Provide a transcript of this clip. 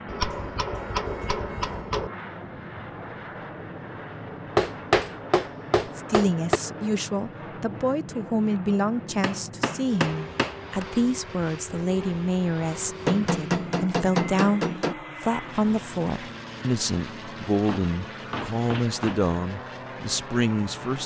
Stealing as usual, the boy to whom it belonged chanced to see him. At these words the Lady Mayoress fainted and fell down flat on the floor. Innocent, golden, calm as the dawn, the spring's first